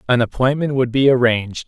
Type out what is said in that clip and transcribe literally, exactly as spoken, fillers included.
An appointment would be arranged.